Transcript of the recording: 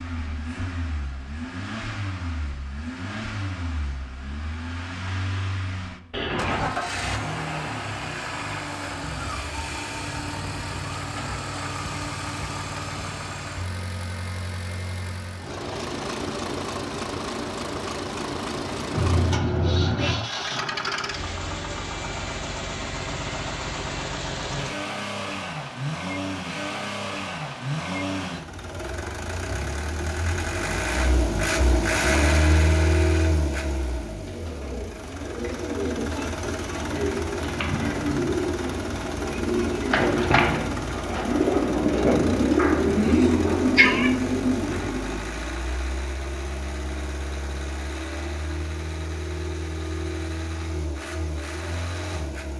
(no speech)